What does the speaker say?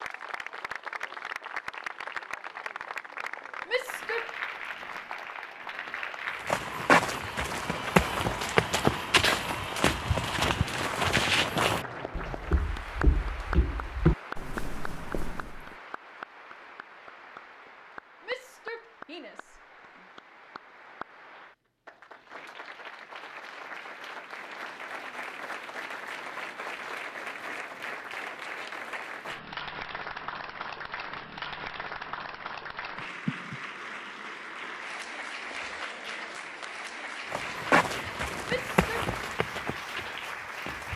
Penis.